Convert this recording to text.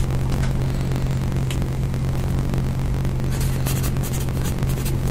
(no speech)